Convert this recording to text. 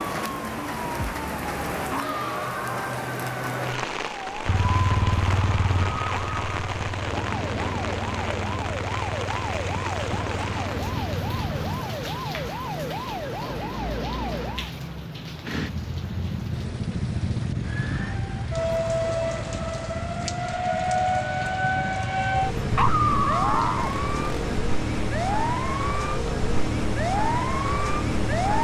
(no speech)